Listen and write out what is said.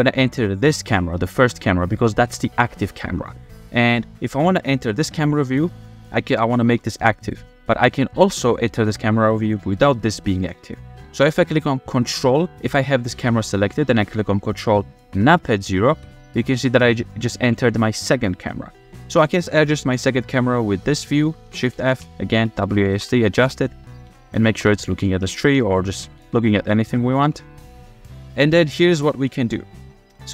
I'm going to enter this camera, the first camera, because that's the active camera. And if I want to enter this camera view, I want to make this active, but I can also enter this camera view without this being active. So if I click on Control, if I have this camera selected, then I click on Control Numpad 0, you can see that I just entered my second camera. So I can adjust my second camera with this view, Shift F, again, WASD, adjust it, and make sure it's looking at this tree or just looking at anything we want. And then here's what we can do.